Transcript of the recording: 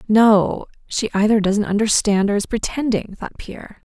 No, she either doesn't understand or is pretending, thought Pierre.